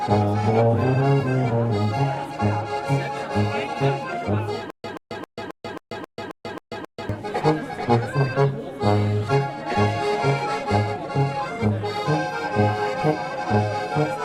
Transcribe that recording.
(no speech)